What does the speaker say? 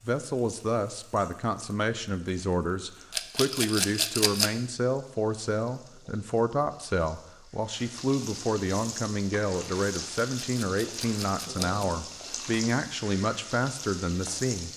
Vessel was thus, by the consummation of these orders, quickly reduced to her mainsail, foresail, and foretopsail, while she flew before the oncoming gale at the rate of 17 or 18 knots an hour, being actually much faster than the sea.